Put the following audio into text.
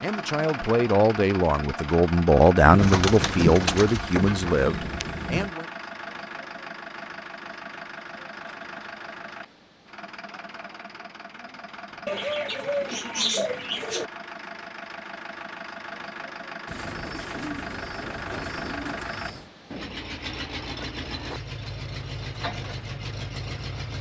And the child played all day long with the golden ball down in the little fields where the humans lived. And